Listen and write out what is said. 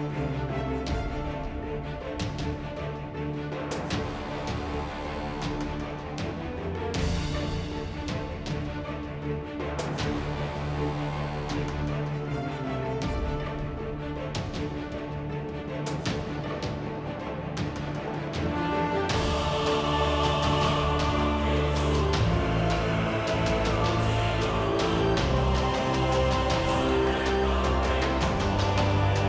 (no speech)